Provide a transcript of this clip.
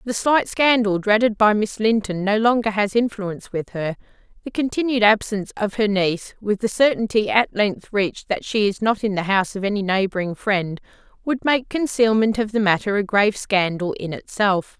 The slight scandal dreaded by Miss Linton no longer has influence with her. The continued absence of her niece, with the certainty at length reached that she is not in the house of any neighbouring friend, would make concealment of the matter a grave scandal in itself.